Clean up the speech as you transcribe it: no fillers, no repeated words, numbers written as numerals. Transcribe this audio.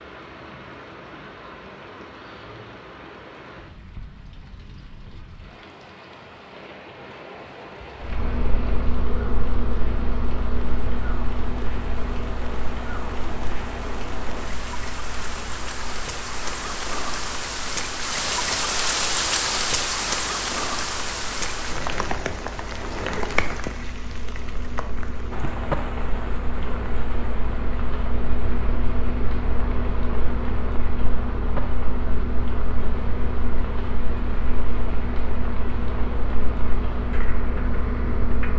(no speech)